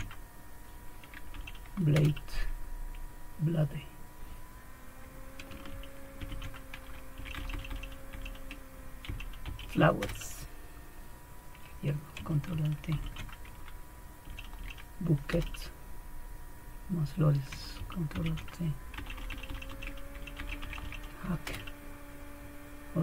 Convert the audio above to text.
blade bloody. Flowers. Hierba, control T. Bouquet. Más flores, control T. Hack.